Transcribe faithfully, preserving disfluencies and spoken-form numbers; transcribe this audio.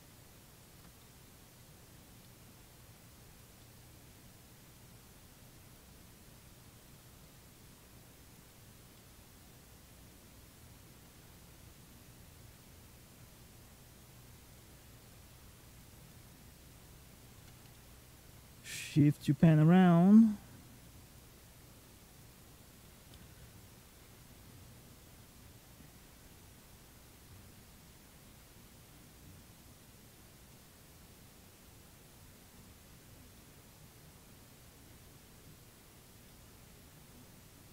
Shift your pen around.